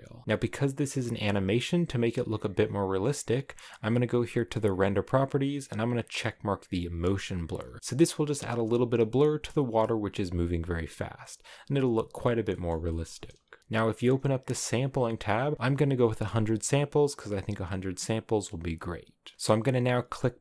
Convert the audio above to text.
Now, because this is an animation, to make it look a bit more realistic, I'm going to go here to the render properties and I'm going to check mark the motion blur. So this will just add a little bit of blur to the water, which is moving very fast, and it'll look quite a bit more realistic. Now, if you open up the sampling tab, I'm going to go with 100 samples because I think 100 samples will be great. So I'm going to now click